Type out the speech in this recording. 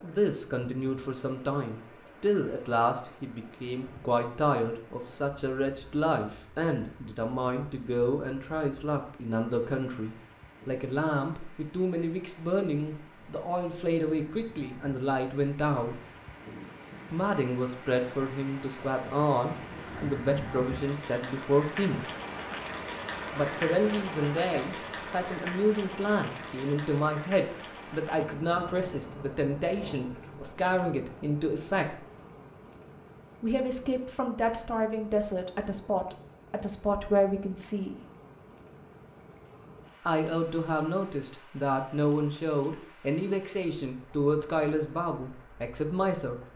This continued for some time, till at last he became quite tired of such a wretched life, and determined to go and try his luck in another country. Like a lamp with too many wicks burning, the oil flared away quickly and the light went out. Matting was spread for him to squat on, and the better provisions set before him. But suddenly one day such an amusing plan came into my head that I could not resist the temptation of carrying it into effect. We have escaped from that starving desert at a spot where we can see. I ought to have noticed that no one showed any vexation towards Kailas Babu except myself,